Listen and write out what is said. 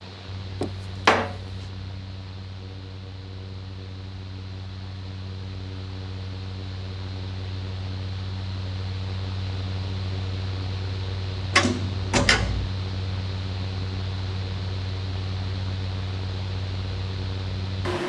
(no speech)